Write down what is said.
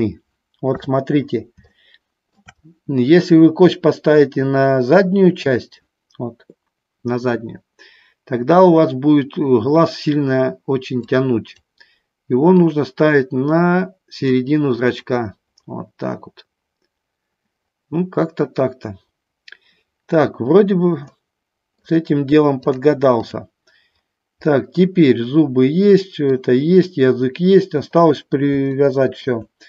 Вот смотрите, если вы кость поставите на заднюю часть, вот, на заднюю, тогда у вас будет глаз сильно очень тянуть. Его нужно ставить на середину зрачка. Вот так вот. Ну, как-то так-то. Так, вроде бы с этим делом подгадался. Так, теперь зубы есть, все это есть, язык есть. Осталось привязать все.